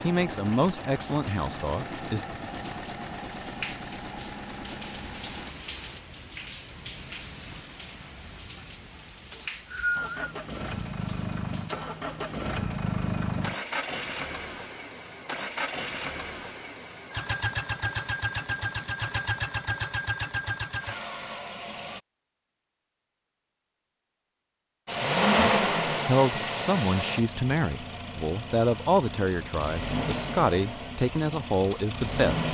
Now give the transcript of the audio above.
He makes a most excellent house dog. Held someone she's to marry. That of all the terrier tribe, the Scottie, taken as a whole, is the best